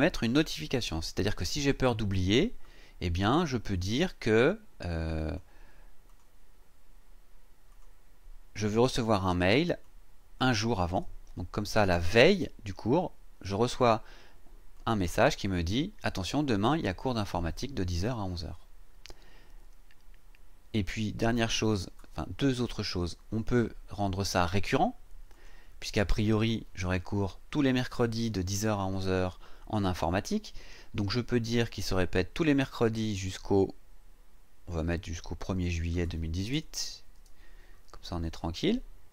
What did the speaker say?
mettre une notification. C'est-à-dire que si j'ai peur d'oublier, eh bien je peux dire que je veux recevoir un mail un jour avant. Donc comme ça, la veille du cours, je reçois un message qui me dit « Attention, demain, il y a cours d'informatique de 10h à 11h ». Et puis, dernière chose, enfin deux autres choses, on peut rendre ça récurrent, puisqu'a priori, j'aurai cours tous les mercredis de 10h à 11h en informatique. Donc je peux dire qu'il se répète tous les mercredis jusqu'au, on va mettre jusqu'au 1er juillet 2018, comme ça on est tranquille.